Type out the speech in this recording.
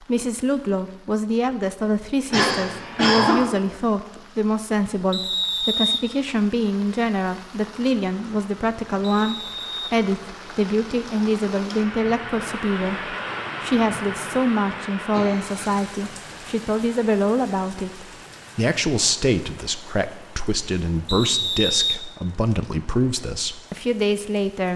Mrs. Ludlow was the eldest of the 3 sisters and was usually thought the most sensible, the classification being in general that Lillian was the practical one, Edith the beauty and Isabel the intellectual superior. She has lived so much in foreign society. She told Isabel all about it. The actual state of this cracked, twisted, and burst disc abundantly proves this. A few days later,